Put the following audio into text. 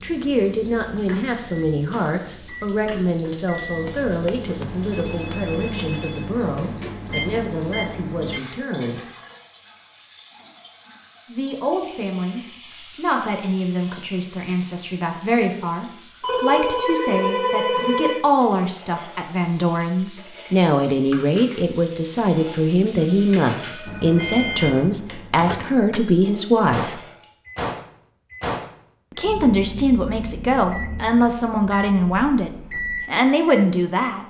Tregear did not win half so many hearts, or recommend himself so thoroughly to the political predilections of the borough, but nevertheless he was returned. The old families, not that any of them could trace their ancestry back very far, liked to say that we get all our stuff at Van Doren's. Now, at any rate, it was decided for him that he must, in set terms, ask her to be his wife. Can't understand what makes it go, unless someone got in and wound it. And they wouldn't do that.